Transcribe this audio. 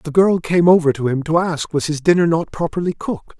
The girl came over to him to ask was his dinner not properly cooked.